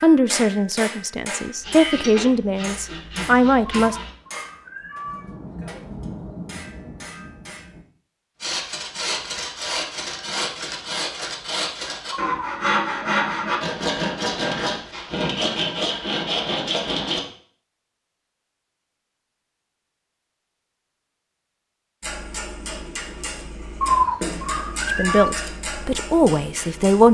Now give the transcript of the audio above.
Under certain circumstances, if occasion demands, I must... been built. But always if they want